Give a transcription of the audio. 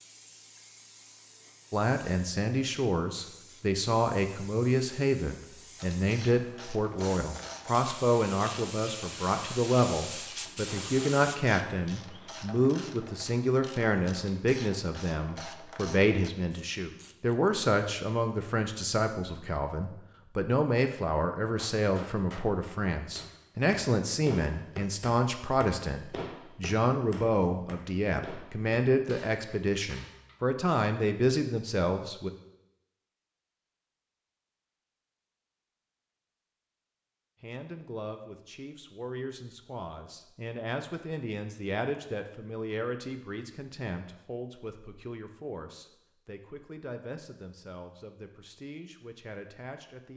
Flat and sandy shores, they saw a commodious haven, and named it Port Royal. Crossbow and arquebus were brought to the level, but the Huguenot captain, moved with the singular fairness and bigness of them, forbade his men to shoot. There were such among the French disciples of Calvin, but no Mayflower ever sailed from a port of France. An excellent seaman and staunch Protestant, Jean Ribaut of Dieppe, commanded the expedition. For a time they busied themselves with hand and glove with chiefs, warriors, and squaws, and as with Indians the adage that familiarity breeds contempt holds with peculiar force, they quickly divested themselves of the prestige which had attached at the